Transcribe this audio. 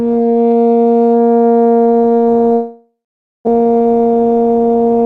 (no speech)